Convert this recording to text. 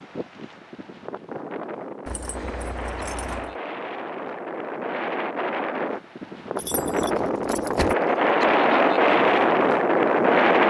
(no speech)